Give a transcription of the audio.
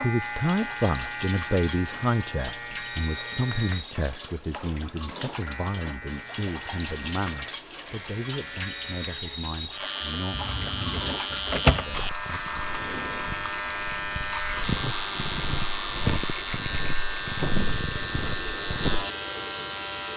He was tied fast in a baby's high chair, and was thumping his chest with his wings in such a violent and ill-tempered manner that Davy at once made up his mind not to underestimate his threat.